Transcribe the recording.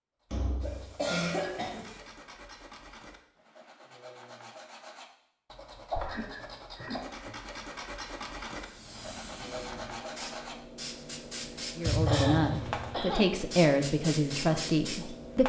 You're older than us. It takes heirs because he's a trustee. The